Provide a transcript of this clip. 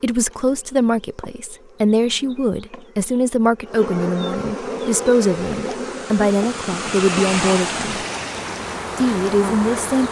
It was close to the marketplace, and there she would, as soon as the market opened in the morning, dispose of them, and by 9 o'clock they would be on board again. See, it is in this same